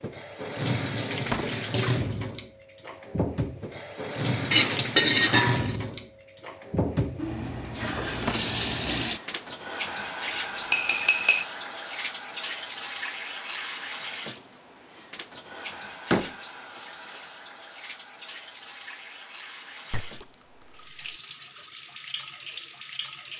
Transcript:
(no speech)